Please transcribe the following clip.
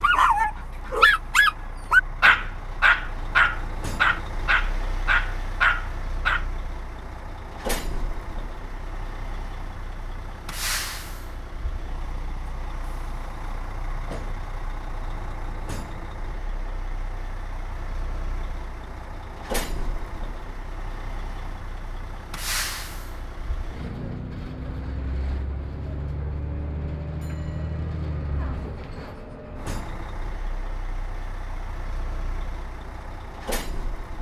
(no speech)